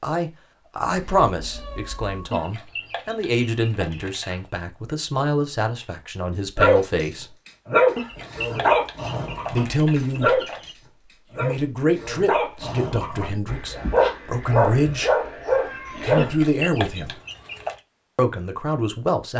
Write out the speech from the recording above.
I promise!" exclaimed Tom, and the aged inventor sank back with a smile of satisfaction on his pale face. "They tell me you made a great trip, Dr. Hendrix. Broken bridge, came through the air with him." The crowd was well satisfied.